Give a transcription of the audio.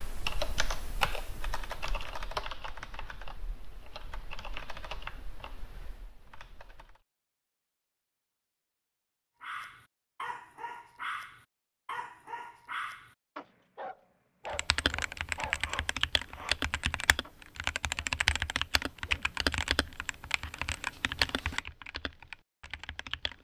(no speech)